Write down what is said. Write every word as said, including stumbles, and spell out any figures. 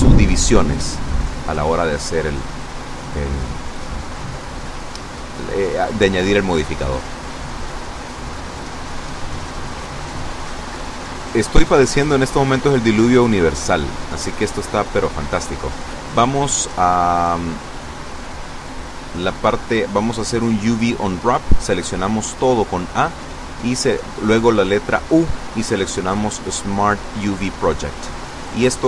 subdivisiones a la hora de hacer el, el de añadir el modificador. Estoy padeciendo en estos momentos el diluvio universal, así que esto está pero fantástico. Vamos a la parte, vamos a hacer un U V Unwrap, seleccionamos todo con A y se, luego la letra U y seleccionamos Smart U V Project. Y esto